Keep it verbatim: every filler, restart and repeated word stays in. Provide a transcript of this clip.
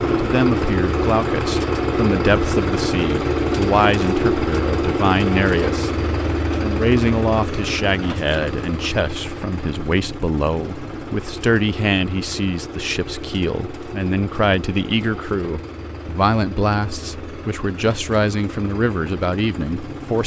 To them appeared Glaucus from the depths of the sea, the wise interpreter of divine Nereus, and raising aloft his shaggy head and chest from his waist below, with sturdy hand he seized the ship's keel, and then cried to the eager crew. Violent blasts, which were just rising from the rivers about evening, forced